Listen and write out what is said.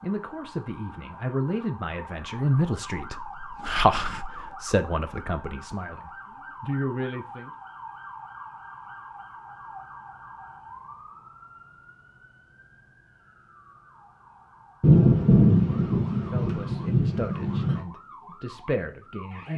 In the course of the evening, I related my adventure in Middle Street. "Ha!" said one of the company, smiling. "Do you really think?" He felt was in his dotage and despaired of gaining